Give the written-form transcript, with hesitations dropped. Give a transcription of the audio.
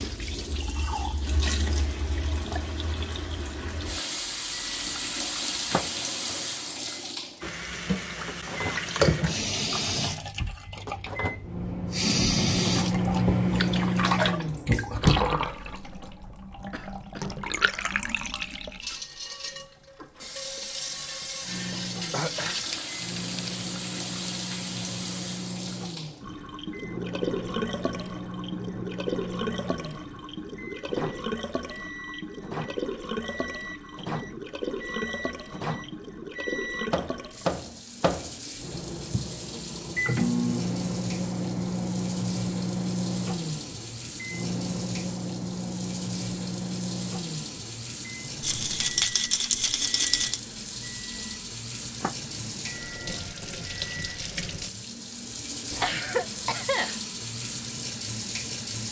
(no speech)